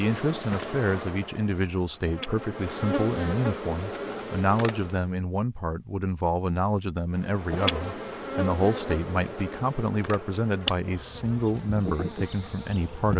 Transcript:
The interests and affairs of each individual state perfectly simple and uniform, a knowledge of them in one part would involve a knowledge of them in every other, and the whole state might be competently represented by a single member taken from any part of it.